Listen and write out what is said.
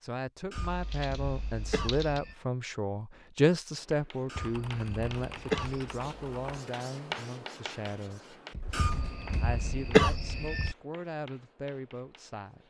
So I took my paddle and slid out from shore, just a step or two, and then let the canoe drop along down amongst the shadows. I see the white smoke squirt out of the ferryboat side.